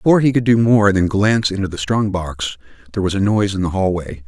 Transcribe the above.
Or he could do more than glance into the strong box. There was a noise in the hallway.